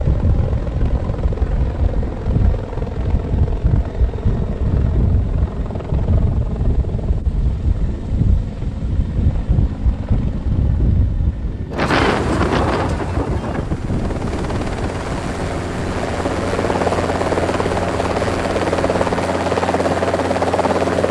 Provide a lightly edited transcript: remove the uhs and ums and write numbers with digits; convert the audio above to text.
(no speech)